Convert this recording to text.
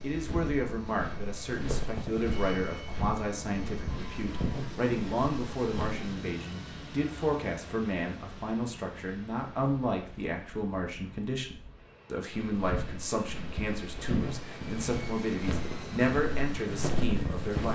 It is worthy of remark that a certain speculative writer of quasi-scientific repute, writing long before the Martian invasion, did forecast for man a final structure not unlike the actual Martian condition. Of human life, consumption, cancers, tumors, and such morbidities never enter the scheme of their life.